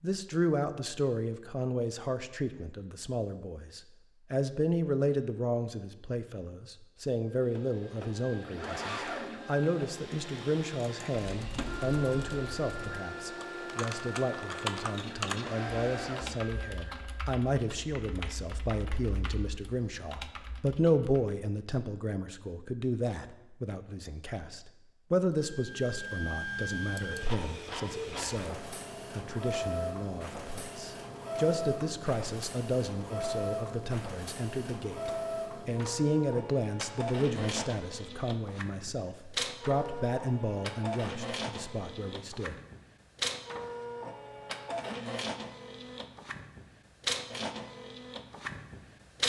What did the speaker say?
This drew out the story of Conway's harsh treatment of the smaller boys, as Benny related the wrongs of his playfellows, saying very little of his own grievances. I noticed that Mr. Grimshaw's hand, unknown to himself perhaps, rested lightly from time to time on Wallace's sunny hair. I might have shielded myself by appealing to Mr. Grimshaw, but no boy in the Temple Grammar School could do that without losing caste. Whether this was just or not doesn't matter at him, since it was so, the traditionary law of the place. Just at this crisis, a dozen or so of the Templars entered the gate, and seeing at a glance the belligerent status of Conway and myself, dropped bat and ball and rushed to the spot where we stood.